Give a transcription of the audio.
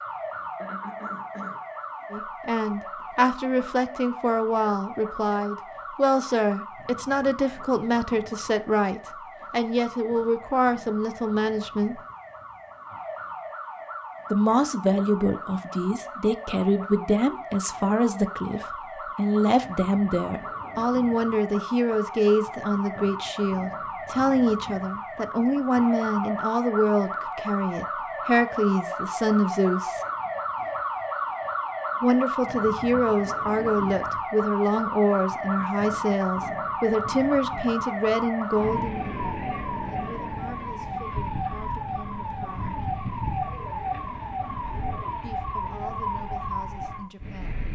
and, after reflecting for a while, replied, "Well, sir, it's not a difficult matter to set right, and yet it will require some little management." The most valuable of these they carried with them as far as the cliff, and left them there. All in wonder the heroes gazed on the great shield, telling each other that only one man in all the world could carry it, Heracles, the son of Zeus. Wonderful to the heroes, Argo looked, with her long oars and her high sails, with her timbers painted red and golden, and with a marvelous figure carved upon her prow, chief of all the noble houses in Japan.